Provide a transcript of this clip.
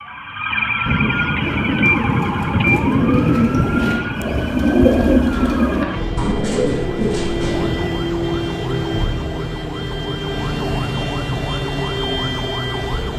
(no speech)